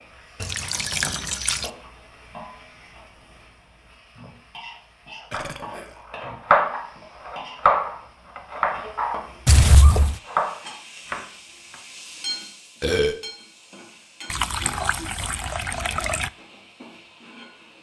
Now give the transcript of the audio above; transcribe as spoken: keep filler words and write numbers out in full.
Uh.